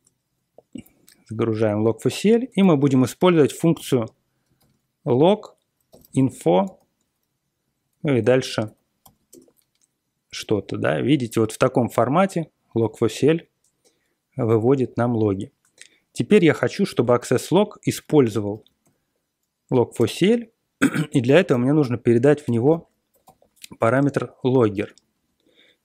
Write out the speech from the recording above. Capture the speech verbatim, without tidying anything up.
Загружаем log.fusiel, и мы будем использовать функцию log, info, ну и дальше что-то, да. Видите, вот в таком формате log.fusiel выводит нам логи. Теперь я хочу, чтобы AccessLog использовал log.fusiel, и для этого мне нужно передать в него параметр logger.